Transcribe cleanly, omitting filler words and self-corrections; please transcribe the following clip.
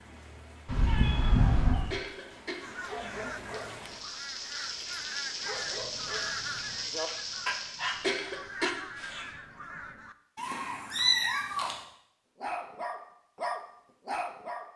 (no speech)